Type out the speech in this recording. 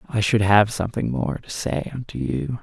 I should have something more to say unto you.